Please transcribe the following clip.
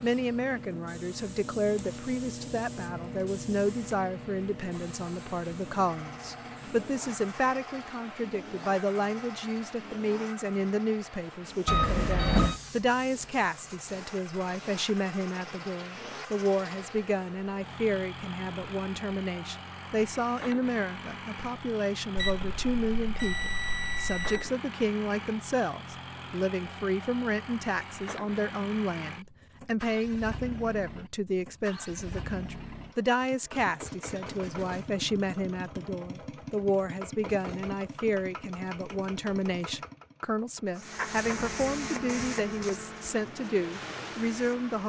Many American writers have declared that previous to that battle there was no desire for independence on the part of the colonies. But this is emphatically contradicted by the language used at the meetings and in the newspapers which occurred after. "The die is cast," he said to his wife as she met him at the door. "The war has begun, and I fear it can have but one termination." They saw in America a population of over 2 million people, subjects of the king like themselves, living free from rent and taxes on their own land, and paying nothing whatever to the expenses of the country. "The die is cast," he said to his wife as she met him at the door. "The war has begun, and I fear it can have but one termination." Colonel Smith, having performed the duty that he was sent to do, resumed the